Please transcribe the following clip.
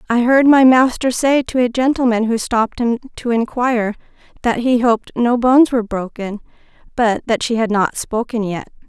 I heard my master say to a gentleman who stopped him to inquire that he hoped no bones were broken, but that she had not spoken yet.